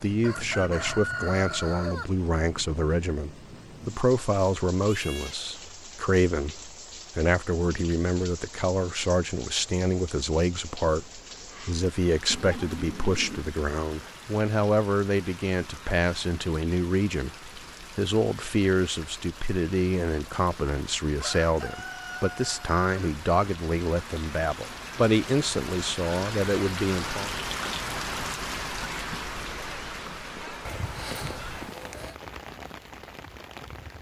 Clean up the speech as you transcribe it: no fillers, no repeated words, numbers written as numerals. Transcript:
The youth shot a swift glance along the blue ranks of the regiment. The profiles were motionless, craven, and afterward he remembered that the color sergeant was standing with his legs apart, as if he expected to be pushed to the ground. When, however, they began to pass into a new region, his old fears of stupidity and incompetence reassailed him. But this time he doggedly let them babble. But he instantly saw that it would be impossible.